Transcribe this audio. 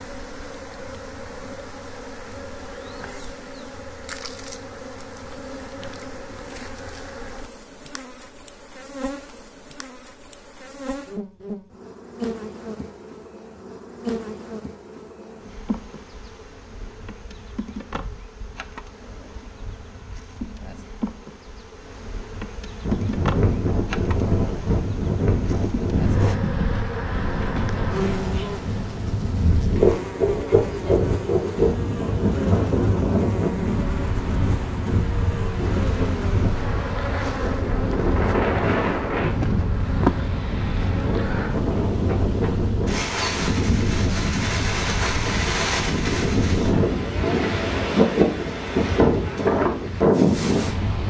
(no speech)